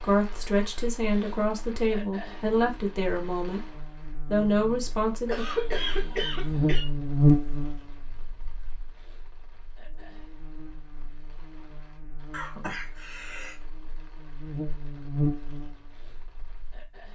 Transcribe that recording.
Garth stretched his hand across the table and left it there a moment, though no responsive